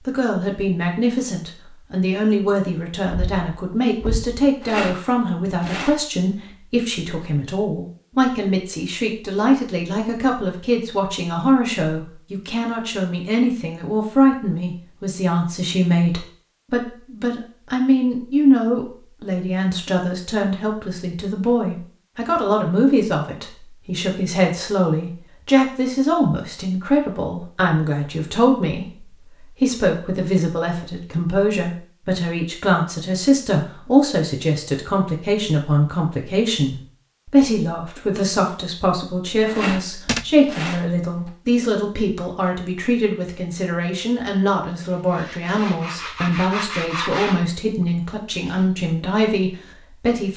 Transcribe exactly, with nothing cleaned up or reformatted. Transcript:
The girl had been magnificent, and the only worthy return that Anna could make was to take Darrow from her without a question, if she took him at all. Mike and Mitzi shrieked delightedly like a couple of kids watching a horror show. "You cannot show me anything that will frighten me," was the answer she made. But, but, I mean, you know," Lady Anne Struthers turned helplessly to the boy. "I got a lot of movies of it." He shook his head slowly. "Jack, this is almost incredible. I'm glad you've told me." He spoke with a visible effort at composure, but her each glance at her sister also suggested complication upon complication. Betty laughed with the softest possible cheerfulness, shaking her a little. "These little people are to be treated with consideration and not as laboratory animals," and balustrades were almost hidden in clutching untrimmed ivy. Betty